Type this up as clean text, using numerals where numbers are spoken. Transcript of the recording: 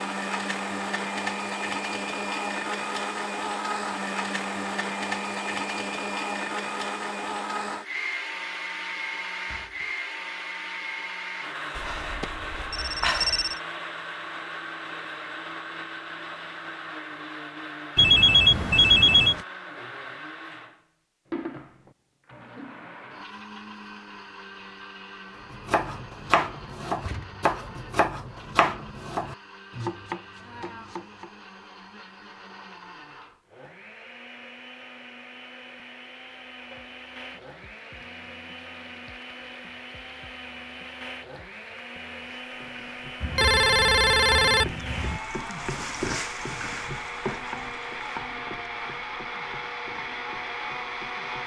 (no speech)